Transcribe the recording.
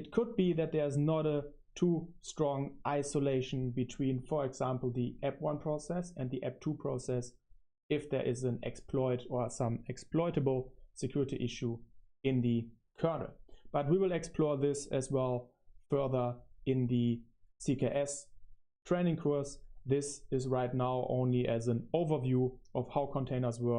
It could be that there's not a too strong isolation between, for example, the app1 process and the app2 process if there is an exploit or some exploitable security issue in the kernel. But we will explore this as well further in the CKS training course. This is right now only as an overview of how containers work.